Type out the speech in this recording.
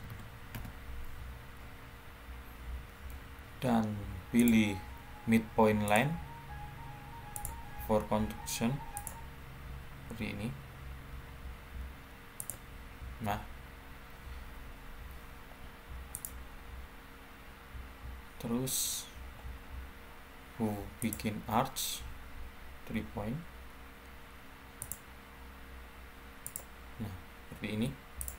dan pilih midpoint line for construction seperti ini. Nah, terus bikin arch 3 point. Nah, seperti ini.